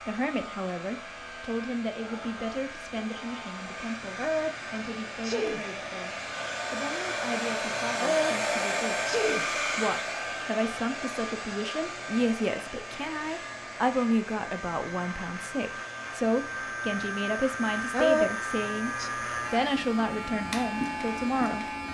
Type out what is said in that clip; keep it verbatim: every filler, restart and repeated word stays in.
The hermit, however, told him that it would be better to spend the evening in the temple uh, and to be further prepared for. But Daniel's idea of the father seems to be good. What? Have I sunk to such a position? Yes, yes, but can I? I've only got about one pound sick. So, Genji made up his mind to stay uh, there, saying, "Then I shall not return home till tomorrow."